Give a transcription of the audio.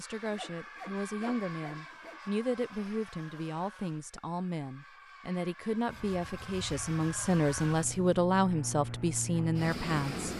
Mr. Groshut, who was a younger man, knew that it behooved him to be all things to all men, and that he could not be efficacious among sinners unless he would allow himself to be seen in their paths.